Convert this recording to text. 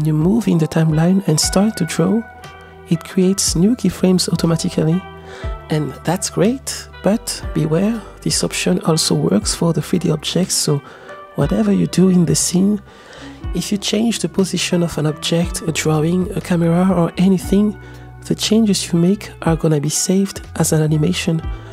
When you move in the timeline and start to draw, it creates new keyframes automatically, and that's great, but beware, this option also works for the 3D objects, so whatever you do in the scene, if you change the position of an object, a drawing, a camera or anything, the changes you make are gonna be saved as an animation